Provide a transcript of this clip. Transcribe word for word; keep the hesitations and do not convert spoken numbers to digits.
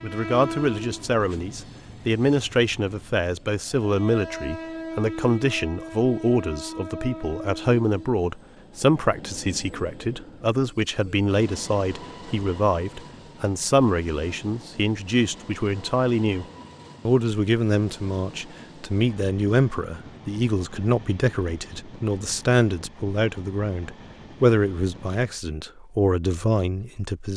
With regard to religious ceremonies, the administration of affairs, both civil and military, and the condition of all orders of the people at home and abroad, some practices he corrected, others which had been laid aside he revived, and some regulations he introduced which were entirely new. Orders were given them to march to meet their new emperor. The eagles could not be decorated, nor the standards pulled out of the ground, whether it was by accident or a divine interposition.